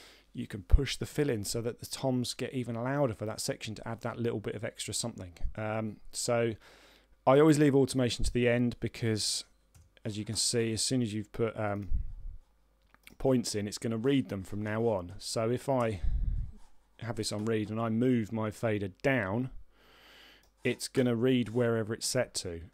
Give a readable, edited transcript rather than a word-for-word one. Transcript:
you can push the fill in so that the toms get even louder for that section to add that little bit of extra something. So I always leave automation to the end, because as you can see, as soon as you've put points in, it's going to read them from now on. So if I have this on read and I move my fader down, it's going to read wherever it's set to.